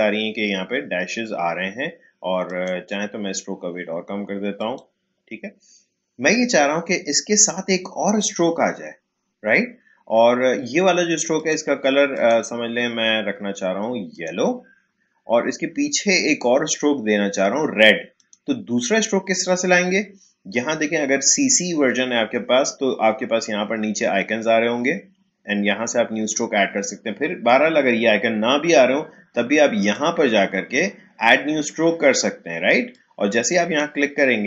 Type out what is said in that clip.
आ रही हैं कि यहाँ पे डैशेस आ रहे हैं, और चाहे तो मैं स्ट्रोक का वेट और कम कर देता हूँ। ठीक है, मैं ये चाह रहा हूँ कि इसके साथ एक और स्ट्रोक आ जाए, राइट। और ये वाला जो स्ट्रोक है इसका कलर समझ लें मैं रखना चाह रहा हूँ येलो, और इसके पीछे एक और स्ट्रोक देना चाह रहा हूँ रेड। तो दूसरा स्ट्रोक किस तरह से लाएंगे, यहाँ देखें, अगर CC वर्जन है आपके पास तो आपके पास यहाँ पर नीचे आइकन्स आ रहे होंगे, एंड यहाँ से आप न्यू स्ट्रोक ऐड कर सकते हैं। फिर बहरहाल अगर ये आइकन ना भी आ रहे हो तब भी आप यहाँ पर जा करके ऐड न्यू स्ट्रोक कर सकते हैं, राइट। और जैसे आप यहाँ क्लिक करेंगे